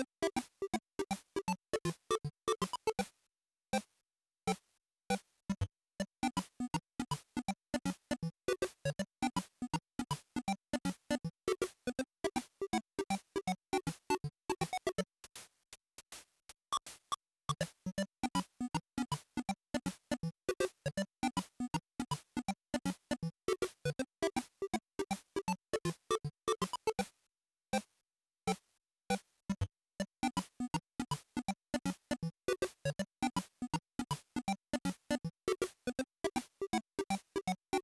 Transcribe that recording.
(no speech)